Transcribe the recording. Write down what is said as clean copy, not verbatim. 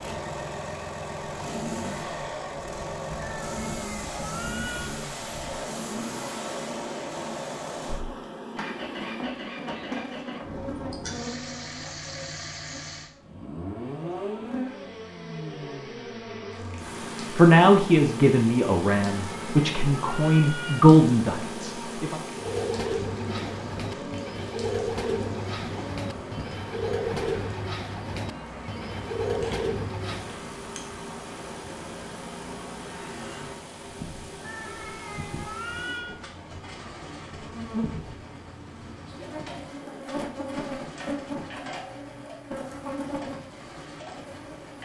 For now, he has given me a ram, which can coin golden dice.